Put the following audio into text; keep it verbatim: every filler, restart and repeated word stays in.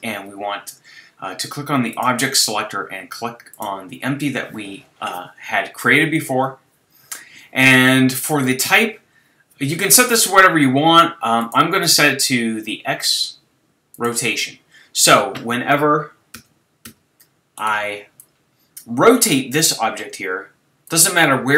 and we want uh, to click on the object selector and click on the empty that we uh, had created before. And for the type, you can set this to whatever you want. Um, I'm going to set it to the X rotation. So whenever I rotate this object here, doesn't matter where